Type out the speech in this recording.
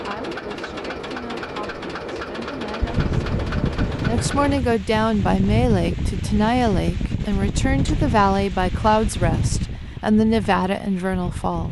I would go straight to Mount Hoffman, spend the night on the sand. Next morning go down by May Lake to Tenaya Lake and return to the valley by Clouds Rest and the Nevada and Vernal Falls.